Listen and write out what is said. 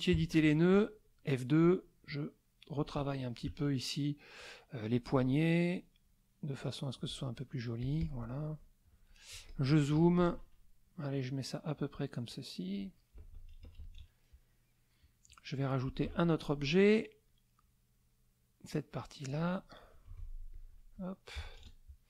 Éditer les nœuds, F2, je retravaille un petit peu ici les poignées, de façon à ce que ce soit un peu plus joli, voilà. Je zoome, allez je mets ça à peu près comme ceci. Je vais rajouter un autre objet, cette partie-là, hop,